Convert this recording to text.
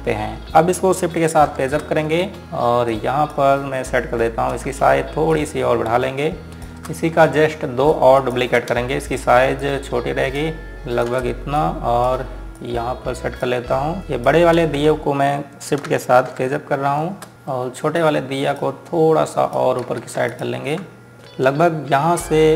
पे हैं। अब इसको शिफ्ट के साथ पेजअप करेंगे और यहाँ पर मैं सेट कर देता हूँ। इसकी साइज थोड़ी सी और बढ़ा लेंगे। इसी का जस्ट 2 और डुप्लीकेट करेंगे। इसकी साइज छोटी रहेगी लगभग इतना, और यहाँ पर सेट कर लेता हूँ। ये बड़े वाले दिए को मैं शिफ्ट के साथ पेजअप कर रहा हूँ और छोटे वाले दिया को थोड़ा सा और ऊपर की साइड कर लेंगे। लगभग यहाँ से